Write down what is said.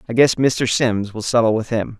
I guess Mr. Sims will settle with him.